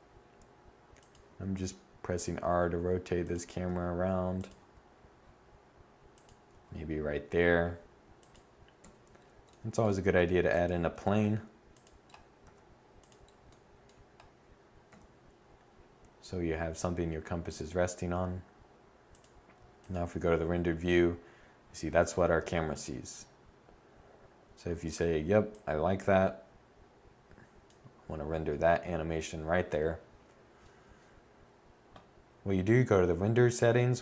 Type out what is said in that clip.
I'm just pressing R to rotate this camera around. Maybe right there. It's always a good idea to add in a plane. So you have something your compass is resting on. Now if we go to the rendered view, you see that's what our camera sees. So if you say, yep, I like that, I want to render that animation right there. What you do, you go to the render settings.